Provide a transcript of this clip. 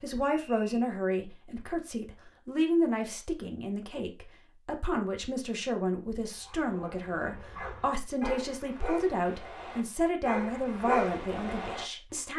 His wife rose in a hurry and curtsied, leaving the knife sticking in the cake, upon which Mr. Sherwin, with a stern look at her, ostentatiously pulled it out and set it down rather violently on the dish.